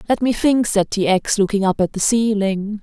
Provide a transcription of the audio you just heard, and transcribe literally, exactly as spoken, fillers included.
Let me think, said T X, looking up at the ceiling.